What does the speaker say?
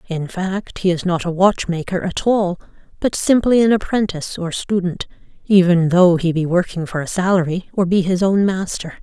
In fact, he is not a watchmaker at all, but simply an apprentice or student, even though he be working for a salary or be his own master.